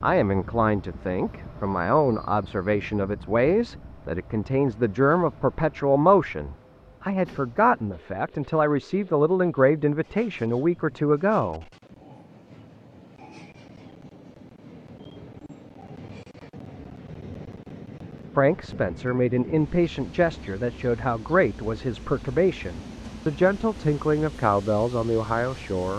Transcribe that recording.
I am inclined to think, from my own observation of its ways, that it contains the germ of perpetual motion. I had forgotten the fact until I received the little engraved invitation a week or two ago. Frank Spencer made an impatient gesture that showed how great was his perturbation. The gentle tinkling of cowbells on the Ohio shore,